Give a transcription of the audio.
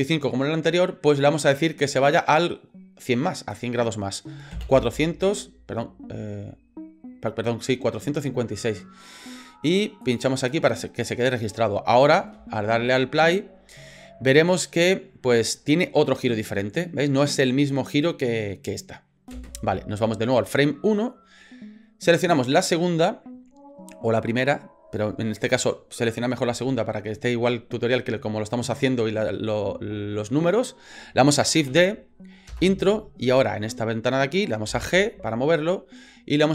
5 como en el anterior, pues le vamos a decir que se vaya al 100 más, a 100 grados más. 456. Y pinchamos aquí para que se quede registrado. Ahora, al darle al play, veremos que pues tiene otro giro diferente. ¿Veis? No es el mismo giro que esta. Vale, nos vamos de nuevo al frame 1. Seleccionamos la segunda o la primera, pero en este caso selecciona mejor la segunda para que esté igual el tutorial que como lo estamos haciendo y los números. Le damos a Shift D, Intro, y ahora en esta ventana de aquí le damos a G para moverlo y le damos